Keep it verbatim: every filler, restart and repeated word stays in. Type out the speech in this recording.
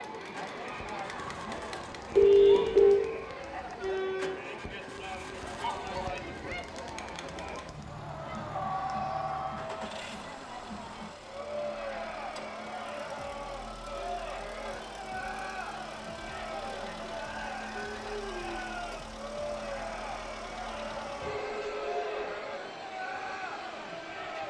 (no speech)